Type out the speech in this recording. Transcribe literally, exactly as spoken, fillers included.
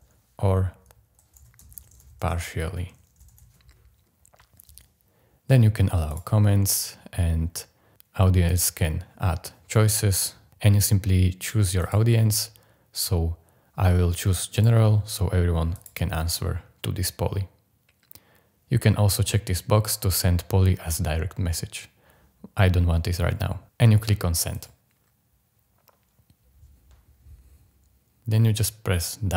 or partially. Then you can allow comments, and audience can add choices, and you simply choose your audience. So I will choose general, so everyone can answer to this poly. You can also check this box to send poly as direct message. I don't want this right now. And you click on send. Then you just press done.